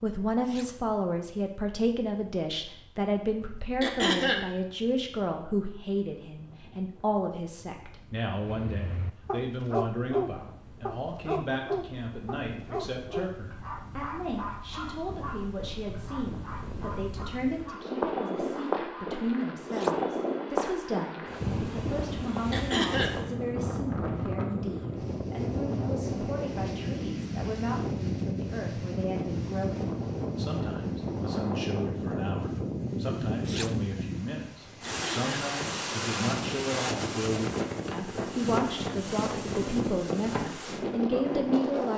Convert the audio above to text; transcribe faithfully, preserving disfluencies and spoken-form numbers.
With one of his followers he had partaken of a dish that had been prepared for him by a Jewish girl who hated him and all of his sect. Now one day they'd been wandering about and all came back to camp at night except Turker. At length she told the queen what she had seen, but they determined to keep it as a secret between themselves. This was done. The first Mohammedan mosque was a very simple affair indeed, and the roof was supported by trees that were not removed from the earth where they had been growing. Sometimes the sun showed for an hour, sometimes for only a few minutes, sometimes it did not show at all for a week. He watched the flocks of the people of Mecca and gained a meager